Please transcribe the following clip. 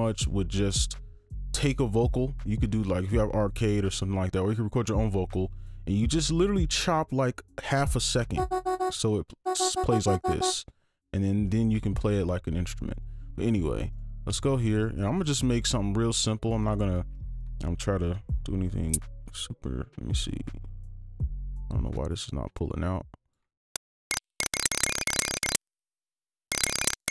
much would just take a vocal. You could do like if you have Arcade or something like that, or you can record your own vocal and you just literally chop like half a second so it plays like this, and then you can play it like an instrument. But anyway, let's go here and I'm gonna just make something real simple. I'm try to do anything super. Let me see. I don't know why this is not pulling out.